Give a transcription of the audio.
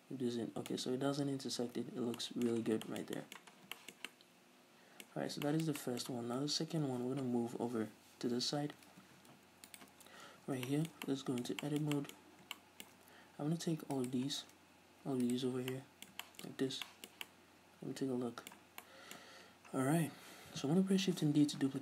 Okay, so it doesn't intersect it. It looks really good right there. Alright, so that is the first one. Now the second one, we're going to move over to this side. Right here, let's go into edit mode. I'm going to take all of these over here, like this. Let me take a look. Alright, so I'm going to press Shift and D to duplicate